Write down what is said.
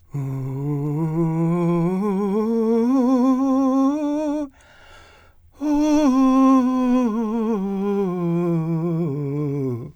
(no speech)